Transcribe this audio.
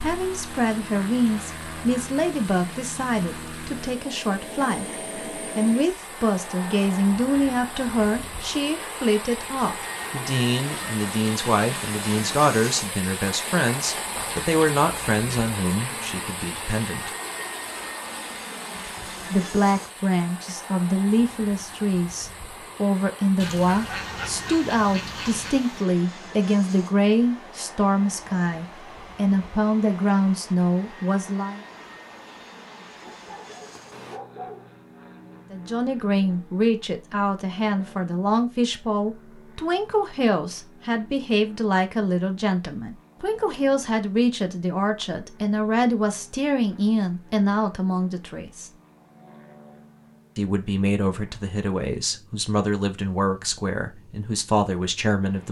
Having spread her wings, Miss Ladybug decided to take a short flight, and with Buster gazing duly after her, she flitted off. The Dean and the Dean's wife and the Dean's daughters had been her best friends, but they were not friends on whom she could be dependent. The black branches of the leafless trees over in the Bois stood out distinctly against the grey, stormy sky, and upon the ground snow was light. Johnny Green reached out a hand for the long fish-pole. Twinkleheels had behaved like a little gentleman. Twinkleheels had reached the orchard and already was staring in and out among the trees. He would be made over to the Hittaways, whose mother lived in Warwick Square and whose father was chairman of the